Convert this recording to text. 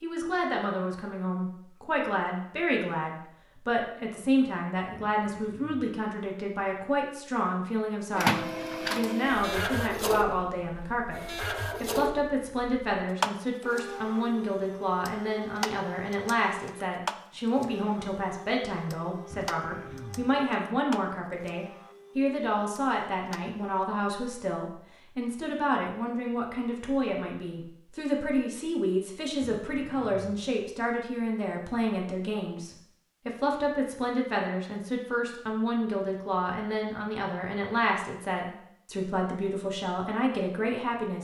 He was glad that Mother was coming home. Quite glad, very glad. But at the same time, that gladness was rudely contradicted by a quite strong feeling of sorrow, because now they could not go out all day on the carpet. It fluffed up its splendid feathers and stood first on one gilded claw and then on the other, and at last it said, "She won't be home till past bedtime, though," said Robert. "We might have one more carpet day." Here the dolls saw it that night when all the house was still, and stood about it, wondering what kind of toy it might be. Through the pretty seaweeds, fishes of pretty colors and shapes darted here and there, playing at their games. It fluffed up its splendid feathers and stood first on one gilded claw and then on the other, and at last it said, "Replied the beautiful shell, and I get a great happiness